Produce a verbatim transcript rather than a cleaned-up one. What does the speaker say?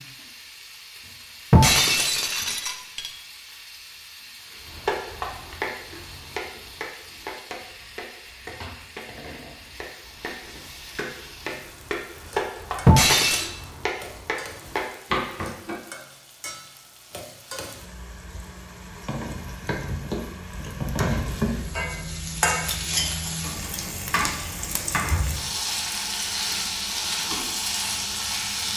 (no speech)